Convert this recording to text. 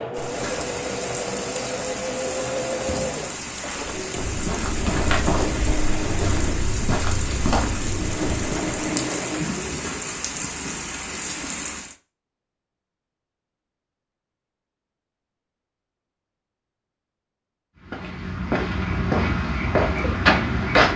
(no speech)